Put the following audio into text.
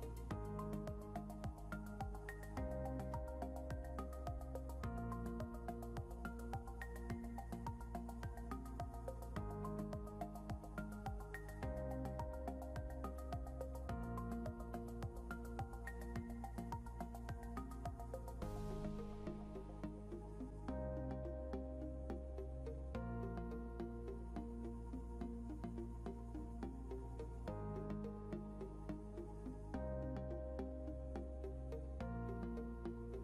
(no speech)